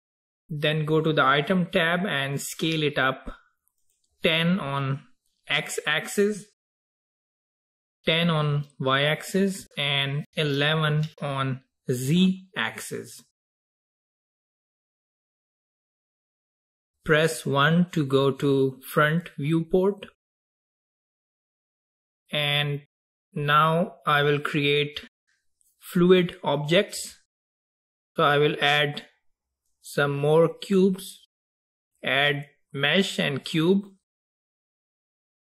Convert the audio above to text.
Then go to the item tab and scale it up 10 on x-axis, 10 on y-axis, and 11 on z-axis. Press 1 to go to front viewport. And now I will create fluid objects. So I will add some more cubes, add mesh and cube,